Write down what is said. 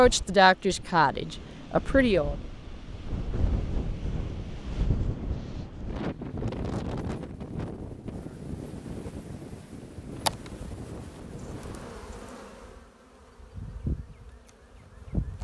Approached the doctor's cottage, a pretty old.